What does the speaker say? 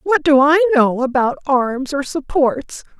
What do I know about arms or supports?